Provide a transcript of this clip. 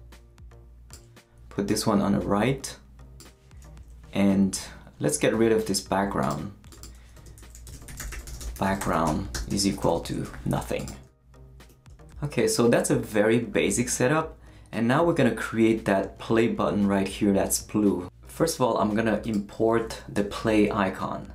Put this one on the right, and let's get rid of this background. Background is equal to nothing. Okay, so that's a very basic setup, and now we're gonna create that play button right here that's blue. First of all, I'm gonna import the play icon.